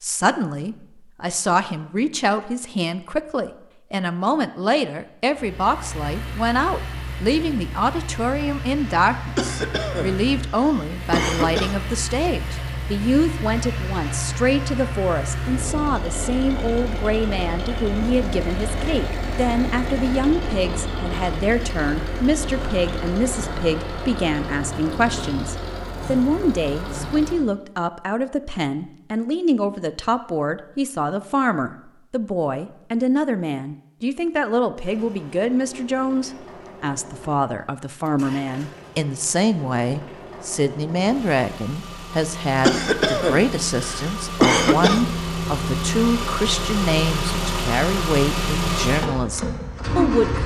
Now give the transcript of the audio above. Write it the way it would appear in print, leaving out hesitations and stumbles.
Suddenly, I saw him reach out his hand quickly, and a moment later, every box light went out, leaving the auditorium in darkness, relieved only by the lighting of the stage. The youth went at once straight to the forest and saw the same old gray man to whom he had given his cake. Then, after the young pigs had had their turn, Mr. Pig and Mrs. Pig began asking questions. Then one day, Squinty looked up out of the pen, and leaning over the top board, he saw the farmer, the boy, and another man. "Do you think that little pig will be good, Mr. Jones?" asked the father of the farmer man. In the same way, Sidney Mandragon has had the great assistance of one of the 2 Christian names which carry weight in journalism.